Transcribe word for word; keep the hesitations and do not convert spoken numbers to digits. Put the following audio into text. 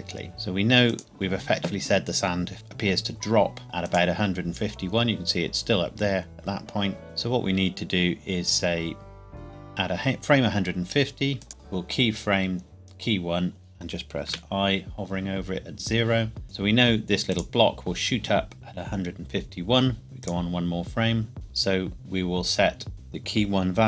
So we know we've effectively said the sand appears to drop at about one hundred fifty-one. You can see it's still up there at that point. So what we need to do is say at a frame one hundred fifty, we'll keyframe key one and just press I, hovering over it at zero. So we know this little block will shoot up at one hundred fifty-one. We go on one more frame. So we will set the key one value